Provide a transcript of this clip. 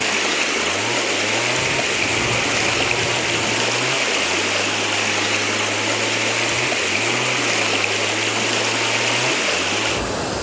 (no speech)